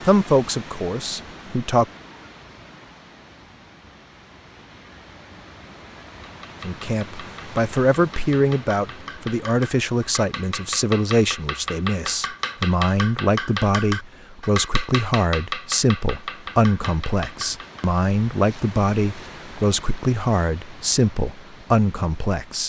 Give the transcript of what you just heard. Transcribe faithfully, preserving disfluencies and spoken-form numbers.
Some folks, of course, who talk in camp by forever peering about for the artificial excitements of civilization which they miss. The mind, like the body, grows quickly hard, simple, uncomplex. Mind, like the body, grows quickly hard, simple, uncomplex.